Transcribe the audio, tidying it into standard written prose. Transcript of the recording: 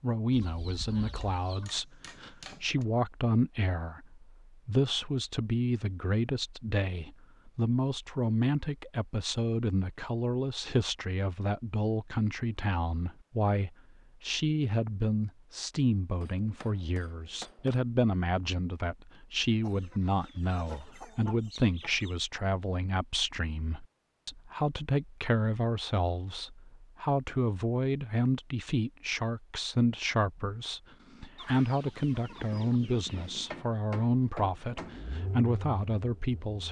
Rowena was in the clouds. She walked on air. This was to be the greatest day, the most romantic episode in the colorless history of that dull country town. Why, she had been steamboating for years. It had been imagined that she would not know, and would think she was traveling upstream. How to take care of ourselves, how to avoid and defeat sharks and sharpers, and how to conduct our own business for our own profit and without other people's